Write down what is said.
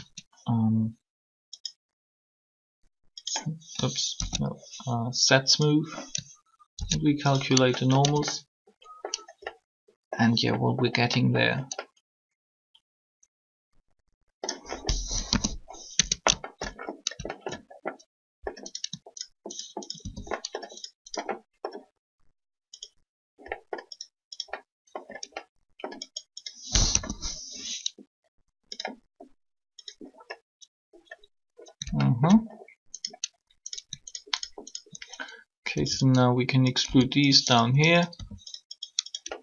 set smooth. We calculate the normals, and yeah, well, we're getting there. Okay, so now we can extrude these down here.